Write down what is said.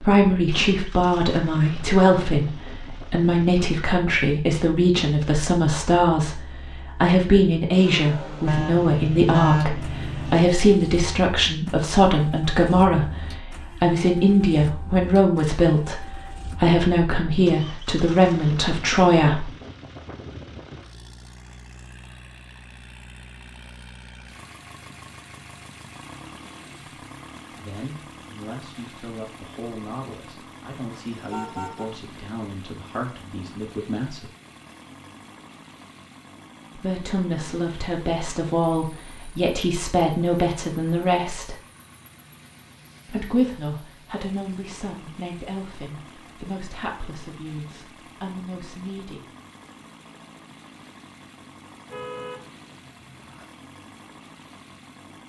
Primary chief bard am I to Elphin, and my native country is the region of the summer stars. I have been in Asia with Noah in the ark. I have seen the destruction of Sodom and Gomorrah. I was in India when Rome was built. I have now come here to the remnant of Troia. Then, unless you fill up the whole Nautilus, I don't see how you can force it down into the heart of these liquid masses. Vertumnus loved her best of all, yet he sped no better than the rest. And Gwyddno had an only son named Elphin, the most hapless of youths, and the most needy.